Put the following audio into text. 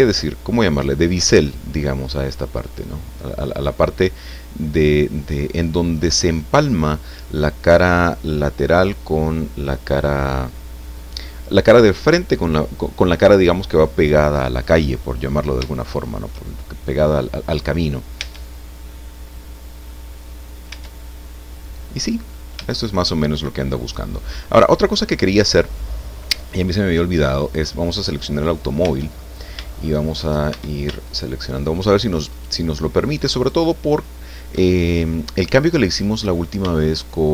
decir, ¿cómo llamarle? De bisel, digamos, a esta parte, ¿no? A la parte en donde se empalma la cara lateral con la cara de frente con la cara, digamos, que va pegada a la calle, por llamarlo de alguna forma, ¿no? Pegada al camino. Y sí, esto es más o menos lo que ando buscando. Ahora, otra cosa que quería hacer, y a mí se me había olvidado, es vamos a seleccionar el automóvil y vamos a ir seleccionando. Vamos a ver si nos lo permite, sobre todo por el cambio que le hicimos la última vez con